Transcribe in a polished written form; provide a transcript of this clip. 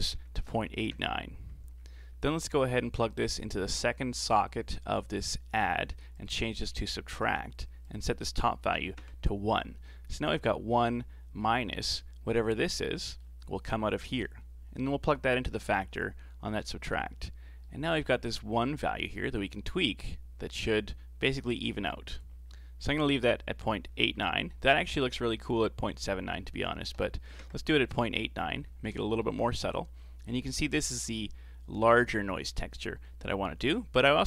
to 0.89. Then let's go ahead and plug this into the second socket of this add and change this to subtract and set this top value to 1. So now we've got 1 minus whatever this is will come out of here. And then we'll plug that into the factor on that subtract. And now we've got this 1 value here that we can tweak that should basically even out. So I'm going to leave that at 0.89. That actually looks really cool at 0.79 to be honest, but let's do it at 0.89, make it a little bit more subtle. And you can see this is the larger noise texture that I want to do, but I